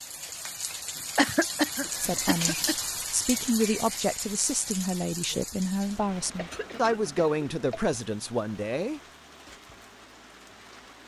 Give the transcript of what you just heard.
said Annie, speaking with the object of assisting her ladyship in her embarrassment. I was going to the President's one day.